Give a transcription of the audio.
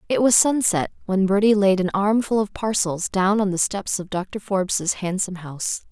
It was sunset when Bertie laid an armful of parcels down on the steps of Dr. Forbes's handsome house.